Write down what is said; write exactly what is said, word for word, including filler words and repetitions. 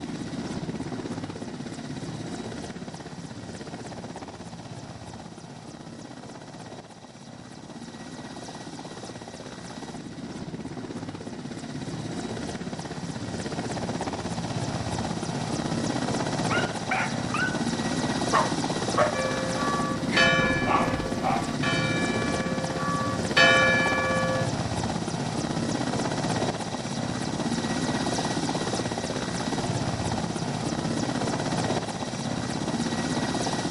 (no speech)